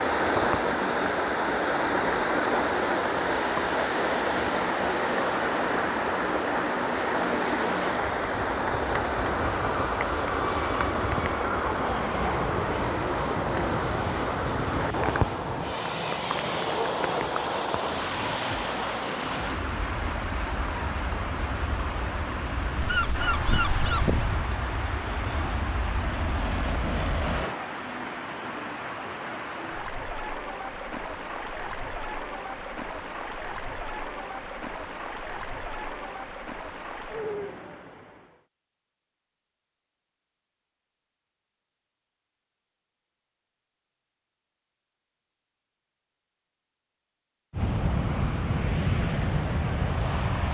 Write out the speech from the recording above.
(no speech)